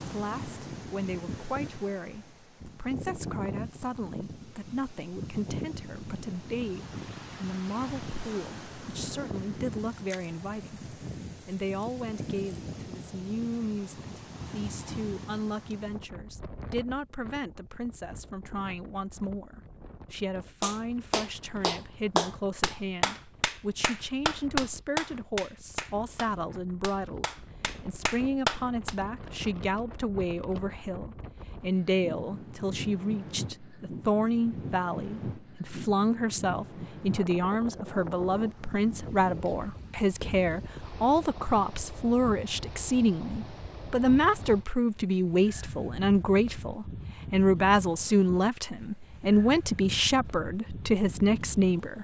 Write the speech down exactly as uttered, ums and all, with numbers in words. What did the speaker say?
At last, when they were quite weary, the Princess cried out suddenly that nothing would content her but to bathe in the marble pool, which certainly did look very inviting; and they all went gaily to this new amusement. These two unlucky ventures did not prevent the Princess from trying once more. She had a fine fresh turnip hidden close at hand, which she changed into a spirited horse, all saddled and bridled, and springing upon its back she galloped away over hill and dale till she reached the thorny valley, and flung herself into the arms of her beloved Prince Ratibor. Under his care all the crops flourished exceedingly, but the master proved to be wasteful and ungrateful, and Rubezahl soon left him and went to be shepherd to his next neighbour.